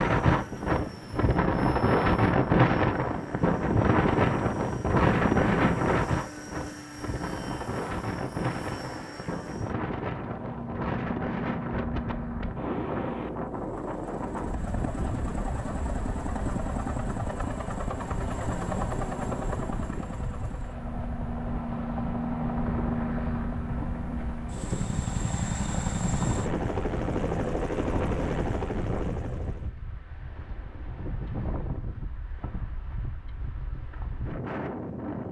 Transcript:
(no speech)